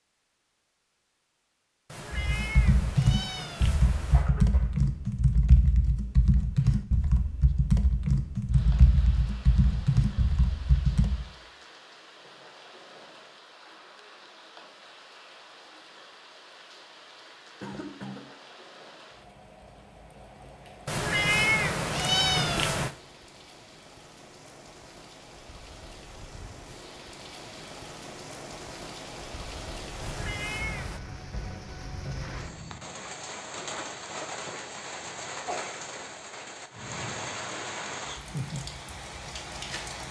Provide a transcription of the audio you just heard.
(no speech)